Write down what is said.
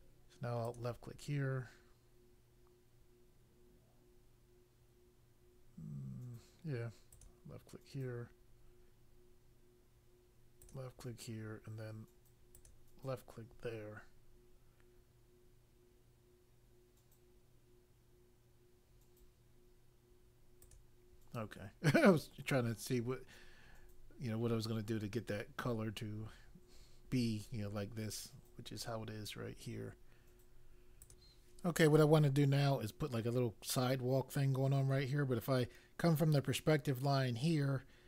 So now I'll left click here. Yeah, left click here, left click here, and then left click there. Okay, I was trying to see what, what I was going to do to get that color to be, like this, which is how it is right here. Okay, what I want to do now is put like a little sidewalk thing going on right here, but if I come from the perspective line here